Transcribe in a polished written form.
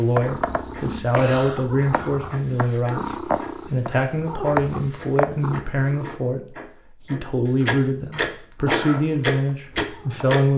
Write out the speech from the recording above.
lawyer, with Saladin with the reinforcement milling around and attacking the party employed in repairing the fort. He totally routed them, pursued the advantage, and fell in with